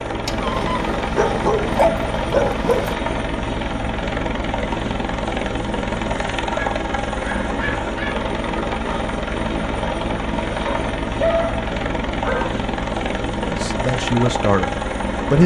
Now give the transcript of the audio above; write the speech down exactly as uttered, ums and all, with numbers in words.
That she was startled.